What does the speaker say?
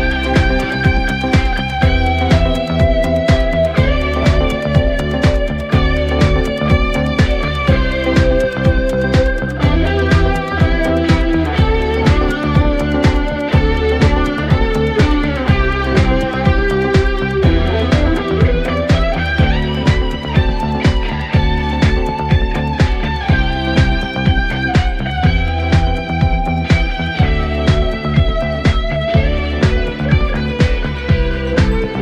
(no speech)